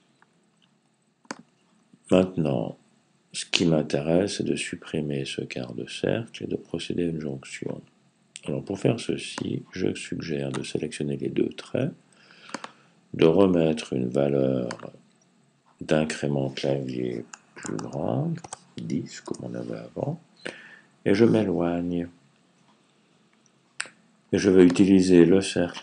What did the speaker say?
Maintenant, ce qui m'intéresse, c'est de supprimer ce quart de cercle et de procéder à une jonction. Alors pour faire ceci, je suggère de sélectionner les deux traits, de remettre une valeur d'incrément clavier plus grande, 10 comme on avait avant, et je m'éloigne. Et je vais utiliser le cercle